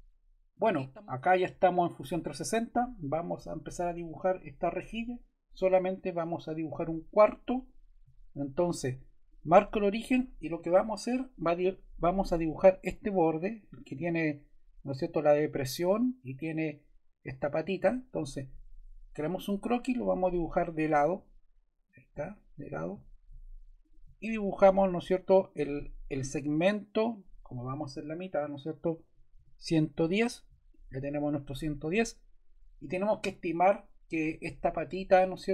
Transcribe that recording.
Bueno, acá ya estamos en Fusion 360. Vamos a empezar a dibujar esta rejilla. Solamente vamos a dibujar un cuarto. Entonces marco el origen y lo que vamos a hacer, vamos a dibujar este borde que tiene, ¿no es cierto?, la depresión y tiene esta patita. Entonces creamos un croquis, lo vamos a dibujar de lado. Ahí está, de lado. Y dibujamos, ¿no es cierto?, el segmento, como vamos a hacer la mitad, ¿no es cierto?, 110. Ya tenemos nuestro 110 y tenemos que estimar que esta patita, ¿no es cierto?,